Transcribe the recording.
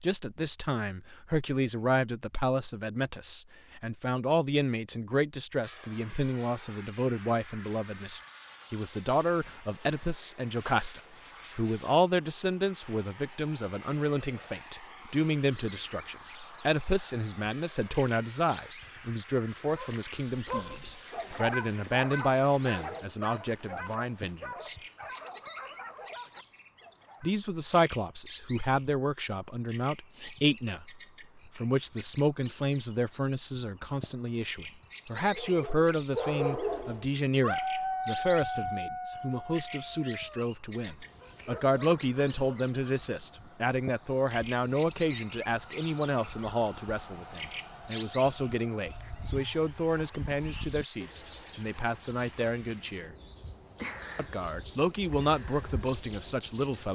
Just at this time Hercules arrived at the palace of Admetus, and found all the inmates in great distress for the impending loss of the devoted wife and beloved mistress. She was the daughter of Oedipus and Jocasta, who with all their descendants were the victims of an unrelenting fate, dooming them to destruction. Oedipus in his madness had torn out his eyes, and was driven forth from his kingdom Thebes, dreaded and abandoned by all men as an object of divine vengeance. These were the Cyclopses, who had their workshop under Mount Aetna, from which the smoke and flames of their furnaces are constantly issuing. Perhaps you have heard of the fame of Deianira, the fairest of maidens, whom a host of suitors strove to win. Utgard Loki then told them to desist, adding that Thor had now no occasion to ask anyone else in the hall to wrestle with him, and it was also getting late. So he showed Thor and his companions to their seats, and they passed the night there in good cheer. Utgard, Loki will not brook the boasting of such little fellows